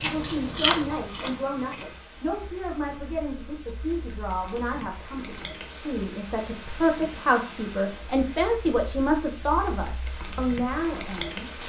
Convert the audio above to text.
Looking so nice and grown up. No fear of my forgetting to put the tea to draw when I have company. She is such a perfect housekeeper, and fancy what she must have thought of us. Oh, now, Anne.